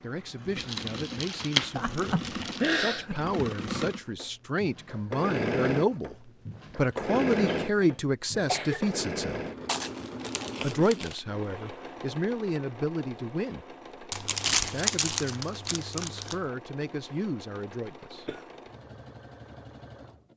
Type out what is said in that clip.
Their exhibitions of it may seem superb. Such power and such restraint combined are noble. But a quality carried to excess defeats itself. Adroitness, however, is merely an ability to win. Back of it, there must be some spur to make us use our adroitness.